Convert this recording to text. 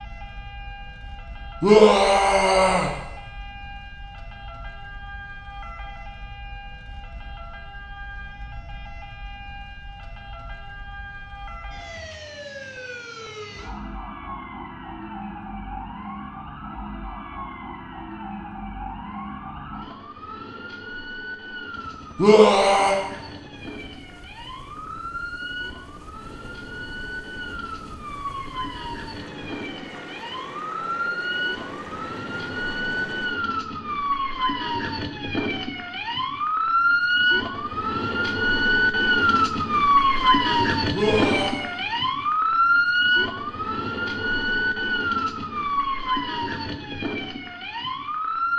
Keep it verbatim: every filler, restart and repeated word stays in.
(no speech)